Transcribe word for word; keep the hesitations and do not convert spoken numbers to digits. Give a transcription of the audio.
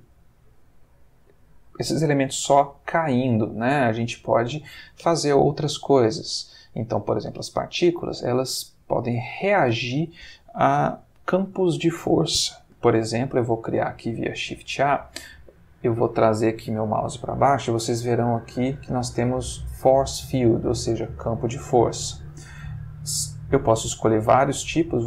esses elementos só caindo, né? A gente pode fazer outras coisas. Então, por exemplo, as partículas, elas podem reagir a campos de força. Por exemplo, eu vou criar aqui via Shift A, eu vou trazer aqui meu mouse para baixo, e vocês verão aqui que nós temos Force Field, ou seja, campo de força. Eu posso escolher vários tipos,